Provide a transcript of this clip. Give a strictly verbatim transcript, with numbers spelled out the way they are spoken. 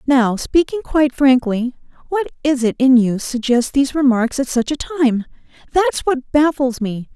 Now, speaking quite frankly, what is it in you suggests these remarks at such a time? That's what baffles me.